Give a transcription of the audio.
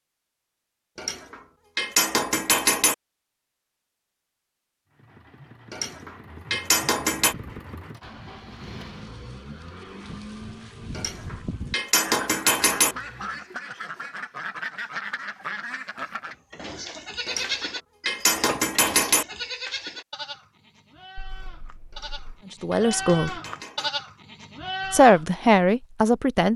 The Weller School served Harry as a pretend